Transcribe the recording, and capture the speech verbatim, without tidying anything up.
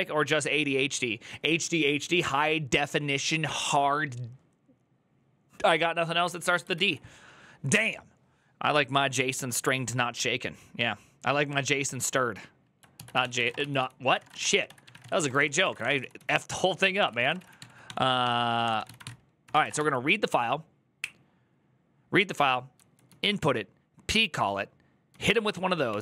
or just A D H D? H D H D, high definition, hard. I got nothing else that starts with the D. Damn. I like my Jason stringed, not shaken. Yeah. I like my Jason stirred. Not J. Not what? Shit. That was a great joke. I effed the whole thing up, man. Uh, all right. So we're going to read the file. Read the file. Input it. P call it. Hit him with one of those.